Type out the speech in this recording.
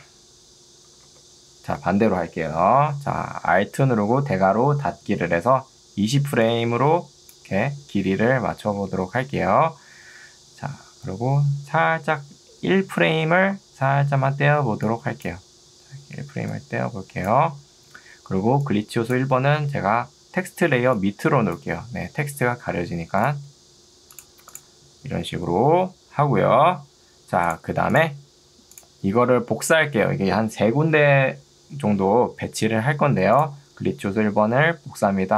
자, 반대로 할게요. 자, Alt 누르고 대괄호 닫기를 해서 20프레임으로 이렇게 길이를 맞춰보도록 할게요. 자, 그리고 살짝 1프레임을 살짝만 떼어보도록 할게요. 1프레임을 떼어볼게요. 그리고 글리치 요소 1번은 제가 텍스트 레이어 밑으로 놓을게요. 네, 텍스트가 가려지니까 이런 식으로 하고요. 자, 그 다음에 이거를 복사할게요. 이게 한 3군데 정도 배치를 할 건데요. 글리치 요소 1번을 복사합니다.